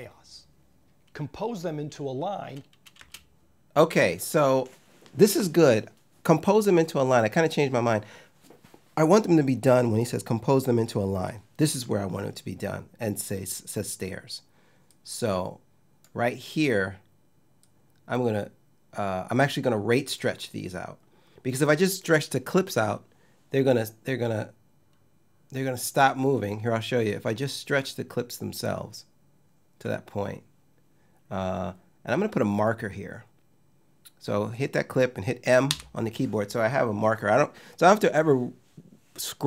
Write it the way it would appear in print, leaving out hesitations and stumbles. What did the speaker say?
chaos. Compose them into a line. Okay, so this is good. Compose them into a line. I kind of changed my mind. I want them to be done when he says compose them into a line. This is where I want it to be done, and says stairs. So right here, I'm actually gonna rate stretch these out, because if I just stretch the clips out, they're gonna stop moving. Here, I'll show you. If I just stretch the clips themselves to that point, and I'm gonna put a marker here. So hit that clip and hit M on the keyboard. So I have a marker. I don't have to ever scroll